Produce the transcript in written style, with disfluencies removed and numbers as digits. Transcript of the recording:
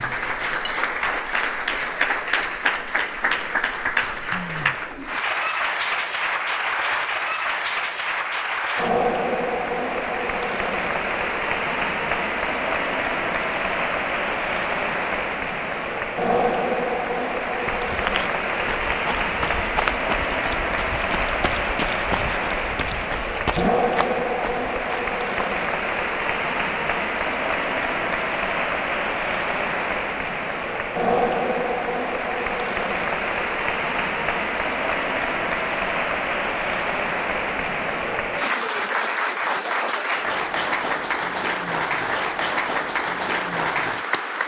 (no speech)